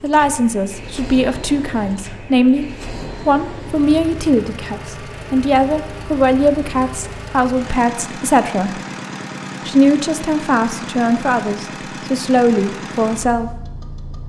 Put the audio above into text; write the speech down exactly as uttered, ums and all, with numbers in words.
The licenses should be of two kinds, namely, one for mere utility cats, and the other for valuable cats, household pets, et cetera. She knew just how fast to turn for others, so slowly for herself.